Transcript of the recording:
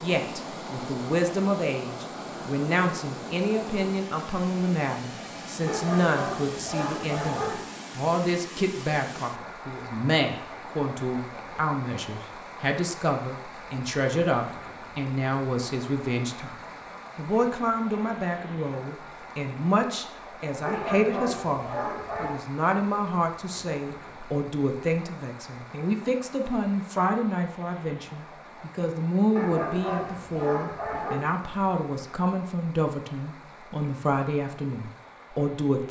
yet with the wisdom of age, renouncing any opinion upon the matter, since none could see the end of it. All this Kit Badcock, who was mad according to our measures, had discovered and treasured up, and now was his revenge time. The boy climbed on my back and rode, and much as I hated his father, it was not in my heart to say or do a thing to vex him. And we fixed upon Friday night for our venture, because the moon would be at the full, and our powder was coming from Dulverton on the Friday afternoon, or do a